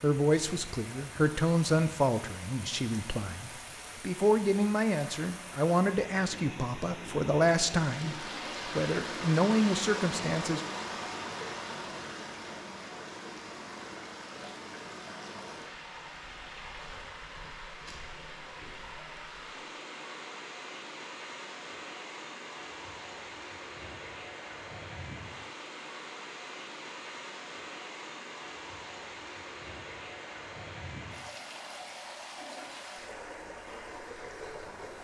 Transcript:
Her voice was clear, her tones unfaltering as she replied, "Before giving my answer, I wanted to ask you, Papa, for the last time, whether, knowing the circumstances..."